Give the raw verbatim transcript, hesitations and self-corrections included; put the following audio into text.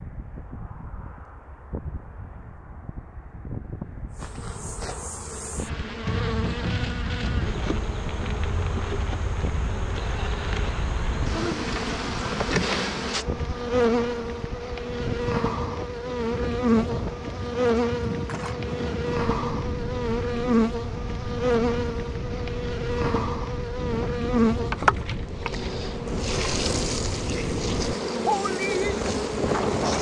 (no speech)